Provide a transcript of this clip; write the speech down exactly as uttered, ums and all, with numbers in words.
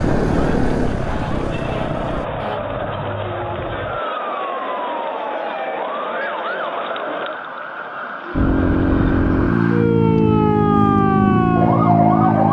(no speech)